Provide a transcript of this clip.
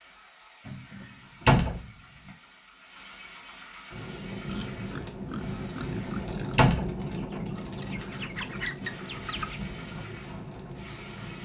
(no speech)